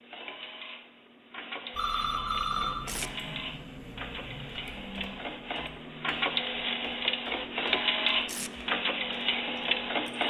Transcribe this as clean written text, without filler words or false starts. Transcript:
(no speech)